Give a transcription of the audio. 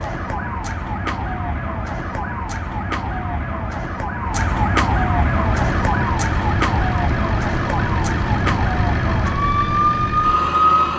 (no speech)